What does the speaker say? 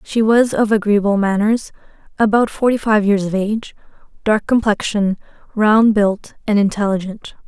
She was of agreeable manners, about 45 years of age, dark complexion, round built, and intelligent.